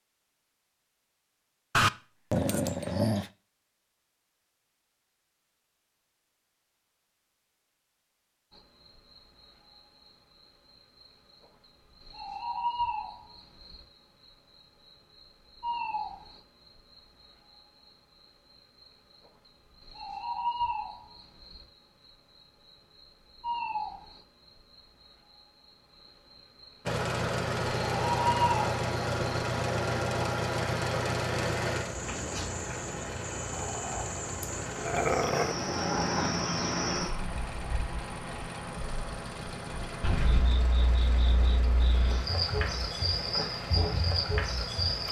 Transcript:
(no speech)